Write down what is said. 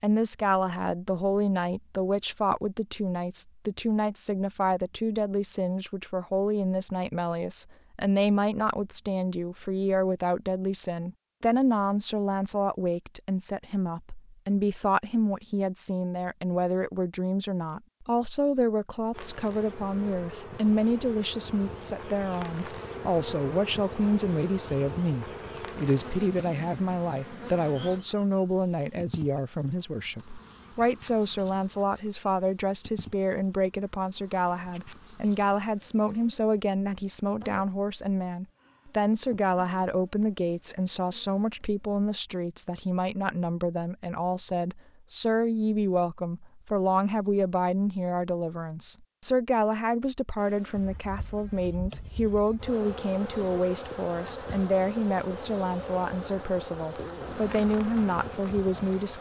And this Galahad, the holy knight, the which fought with the two knights signify the two deadly sins which were holy in this knight Melias, and they might not withstand you, for ye are without deadly sin. Then anon Sir Launcelot waked, and set him up, and bethought him what he had seen there, and whether it were dreams or not. Also there were cloths covered upon the earth, and many delicious meats set thereon. Also, what shall queens and ladies say of me? It is pity that I have my life, that I will hold so noble a knight as ye are from his worship. Right so Sir Launcelot his father dressed his spear and brake it upon Sir Galahad, and Galahad smote him so again that he smote down horse and man. Then Sir Galahad opened the gates, and saw so much people in the streets that he might not number them, and all said, Sir, ye be welcome, for long have we abiden here our deliverance. Sir Galahad was departed from the Castle of Maidens. He rode till he came to a waste forest, and there he met with Sir Launcelot and Sir Percivale, but they knew him not, for he was new disguised.